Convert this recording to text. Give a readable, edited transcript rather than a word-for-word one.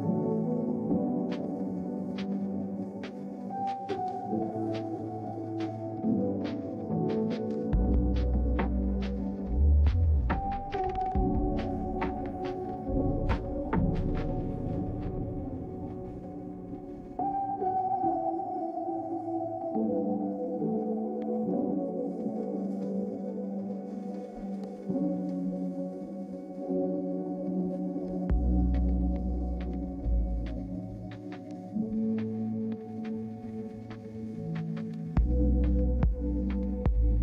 (no speech)